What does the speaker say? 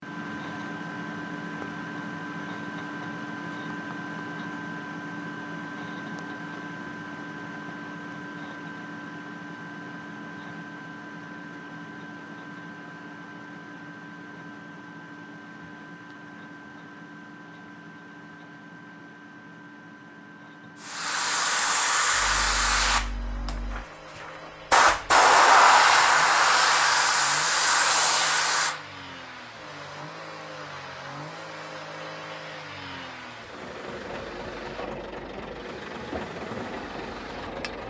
(no speech)